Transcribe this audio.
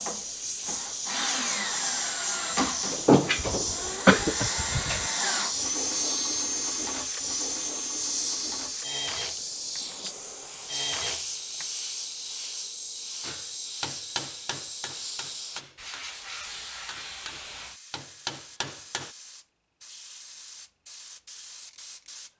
(no speech)